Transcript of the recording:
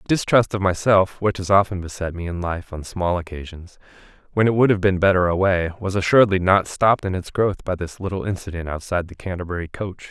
Distrust of myself, which has often beset me in life on small occasions, when it would have been better away, was assuredly not stopped in its growth by this little incident outside the Canterbury coach.